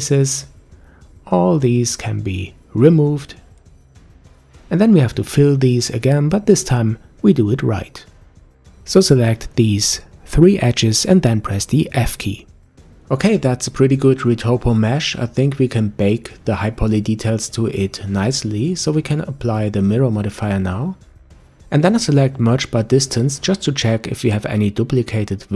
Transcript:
all these can be removed. And then we have to fill these again, but this time we do it right. So select these 3 edges and then press the F key. Okay, that's a pretty good retopo mesh. I think we can bake the high poly details to it nicely, so we can apply the mirror modifier now. And then I select merge by distance just to check if we have any duplicated